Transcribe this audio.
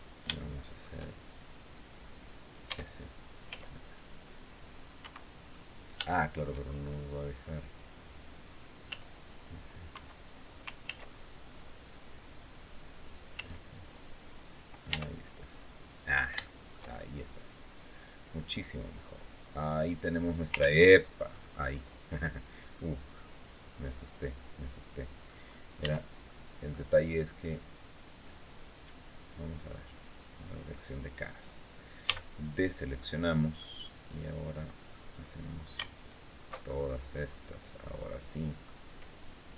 Vamos a hacer ese. Ah, claro, pero no lo voy a dejar. Ahí estás. Ahí estás. Muchísimo mejor. Ahí tenemos nuestra EPA. Ahí. Me asusté. Mira, el detalle es que vamos a ver la detección de caras. Deseleccionamos y ahora hacemos todas estas. Ahora sí.